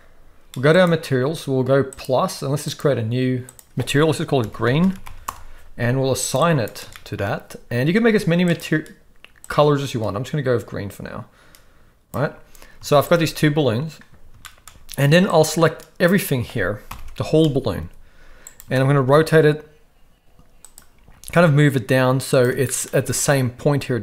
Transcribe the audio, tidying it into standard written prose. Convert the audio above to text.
We'll go to our materials, we'll go plus, and let's just create a new material. Let's just call it green, and we'll assign it to that. And you can make as many colors as you want. I'm just gonna go with green for now, all right? So I've got these 2 balloons, and then I'll select everything here, the whole balloon, and I'm gonna rotate it, kind of move it down so it's at the same point here